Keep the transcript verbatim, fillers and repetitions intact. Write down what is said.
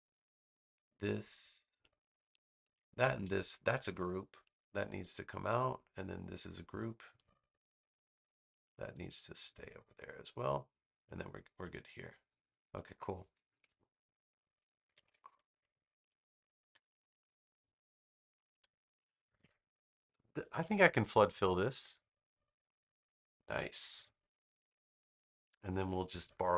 this, that and this, that's a group that needs to come out, and then this is a group that needs to stay over there as well, and then we're, we're good here. Okay, cool. I think I can flood fill this. Nice. And then we'll just borrow